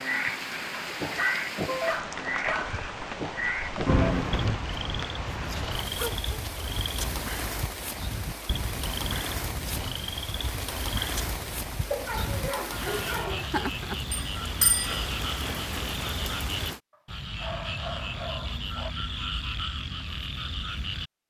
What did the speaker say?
(no speech)